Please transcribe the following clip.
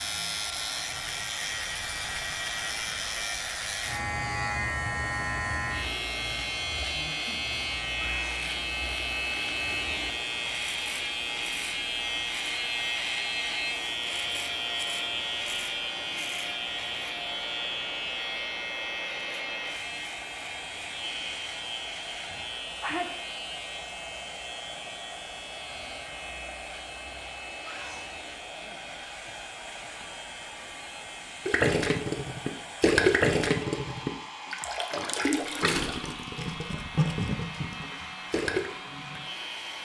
(no speech)